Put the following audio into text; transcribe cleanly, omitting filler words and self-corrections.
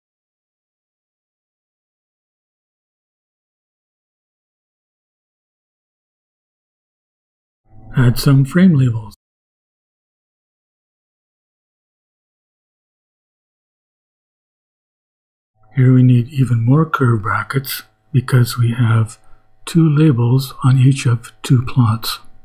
Add some frame labels. Here we need even more curve brackets because we have 2 labels on each of 2 plots.